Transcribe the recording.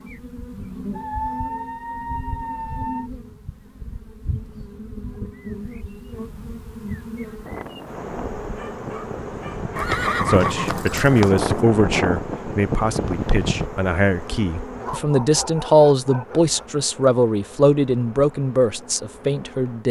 Such, a tremulous overture may possibly pitch on a higher key. From the distant halls, the boisterous revelry floated in broken bursts of faint-heard